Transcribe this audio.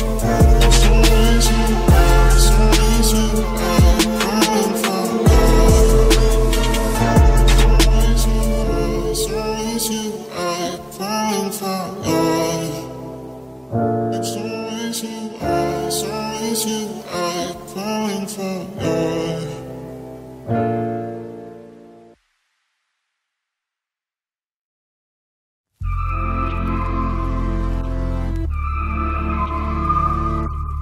(no speech)